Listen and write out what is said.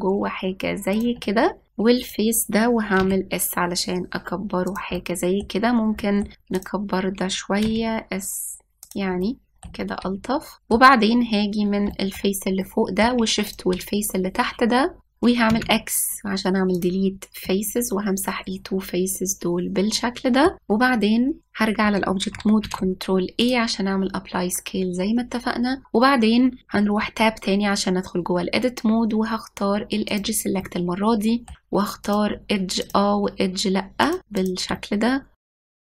جوه حاجة زي كده، والفيس ده وهعمل اس علشان اكبره حاجة زي كده. ممكن نكبر ده شوية اس يعني كده ألطف. وبعدين هاجي من الفيس اللي فوق ده وشفت والفيس اللي تحت ده، وهعمل اكس عشان اعمل ديليت فيسز، وهمسح E2 فيسز دول بالشكل ده. وبعدين هرجع للأوبجكت مود كنترول A عشان اعمل ابلاي سكيل زي ما اتفقنا. وبعدين هنروح تاب تاني عشان ندخل جوه الاديت مود، وهختار الادج سيلكت المرة دي، وهختار ادج وادج لأ بالشكل ده.